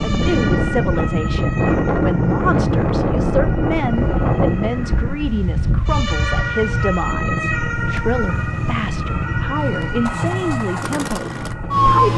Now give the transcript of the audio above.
a new civilization, when monsters usurp men and men's greediness crumbles at his demise. Shriller, faster, higher, insanely tempoed.